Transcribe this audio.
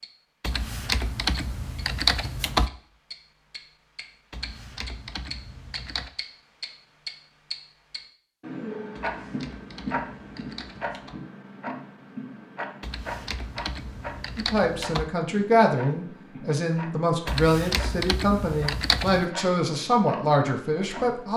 Types in a country gathering, as in the most brilliant city company, might have chose a somewhat larger fish, but